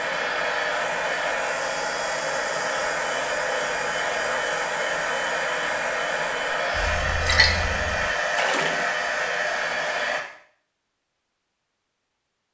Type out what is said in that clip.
(no speech)